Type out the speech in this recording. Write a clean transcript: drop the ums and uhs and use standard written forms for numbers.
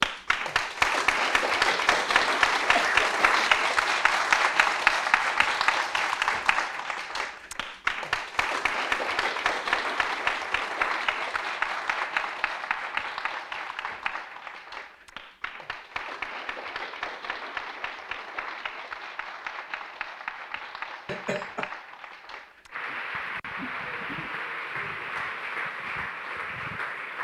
(no speech)